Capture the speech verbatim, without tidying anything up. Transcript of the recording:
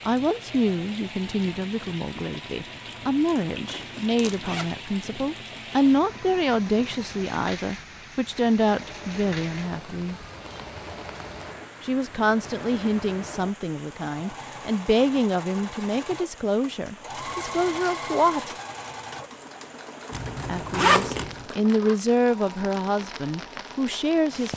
I once knew,' he continued a little more gravely, 'a marriage made upon that principle, and not very audaciously either, which turned out very unhappily.' She was constantly hinting something of the kind, and begging of him to make a disclosure. Disclosure of what? Acquiesce in the reserve of her husband, who shares his